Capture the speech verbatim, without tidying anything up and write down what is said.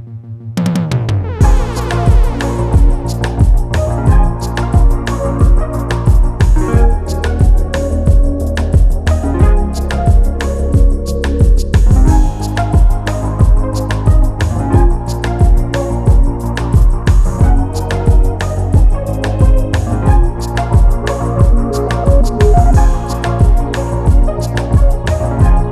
(no speech)